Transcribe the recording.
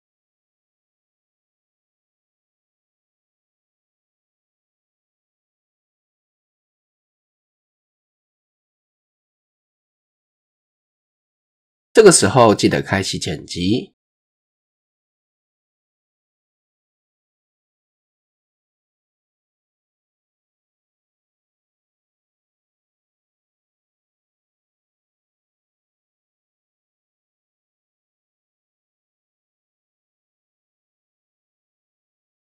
这个时候记得开启剪辑。